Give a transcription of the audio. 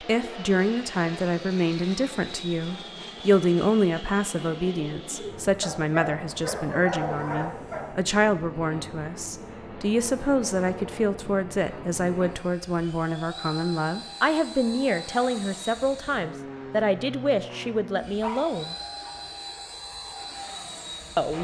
If, during the time that I've remained indifferent to you, yielding only a passive obedience, such as my mother has just been urging on me, a child were born to us, do you suppose that I could feel towards it as I would towards one born of our common love? I have been near telling her several times that I did wish she would let me alone. Oh,